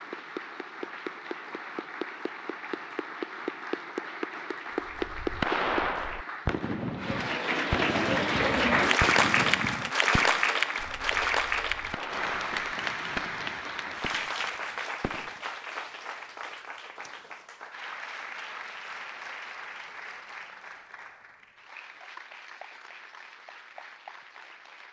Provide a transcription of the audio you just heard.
(no speech)